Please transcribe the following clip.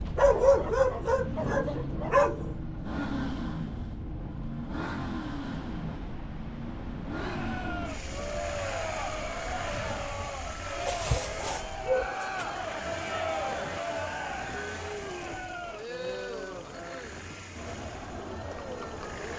(no speech)